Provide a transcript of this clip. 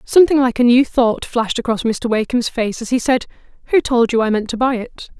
Something like a new thought flashed across Mr. Wakem's face as he said, "Who told you I meant to buy it?"